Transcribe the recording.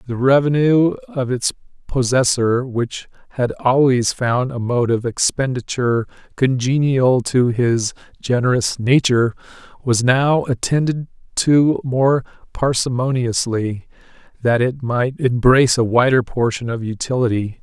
the revenue of its possessor, which had always found a mode of expenditure congenial to his generous nature, was now attended to more parsimoniously, that it might embrace a wider portion of utility.